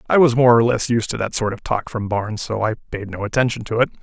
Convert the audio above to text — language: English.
I was more or less used to that sort of talk from Barnes, so I paid no attention to it.